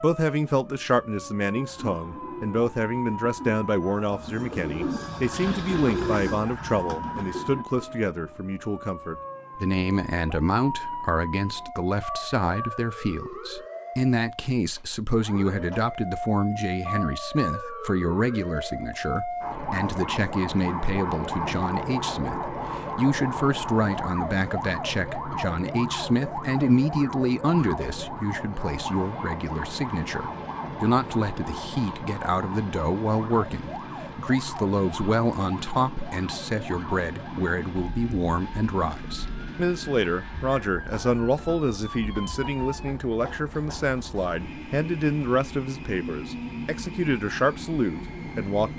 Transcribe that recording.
Both having felt the sharpness of Manning's tongue, and both having been dressed down by Warrant Officer McKinney, they seemed to be linked by a bond of trouble, and they stood close together for mutual comfort. The name and amount are against the left side of their fields. In that case, supposing you had adopted the form J. Henry Smith for your regular signature, and the check is made payable to John H. Smith, you should first write on the back of that check John H. Smith, and immediately under this you should place your regular signature. Do not let the heat get out of the dough while working. Grease the loaves well on top and set your bread where it will be warm and rise. Minutes later, Roger, as unruffled as if he'd been sitting listening to a lecture from the sandslide, handed in the rest of his papers, executed a sharp salute, and walked